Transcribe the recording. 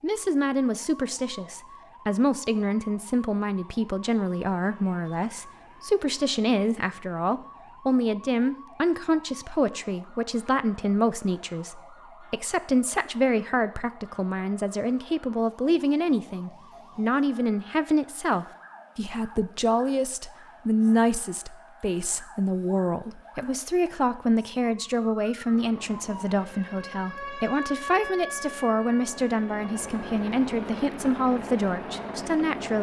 Mrs. Madden was superstitious. As most ignorant and simple-minded people generally are, more or less, superstition is, after all, only a dim, unconscious poetry which is latent in most natures, except in such very hard practical minds as are incapable of believing in anything, not even in heaven itself. He had the jolliest, the nicest face in the world. It was 3 o'clock when the carriage drove away from the entrance of the Dolphin Hotel. It wanted 5 minutes to 4 when Mr. Dunbar and his companion entered the handsome hall of the George, just unnaturally